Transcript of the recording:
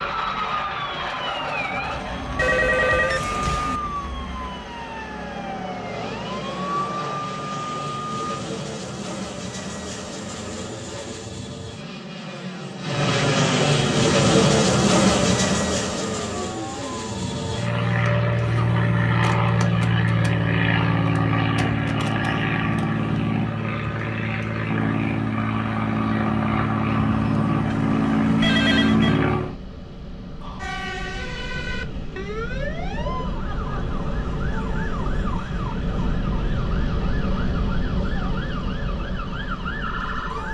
(no speech)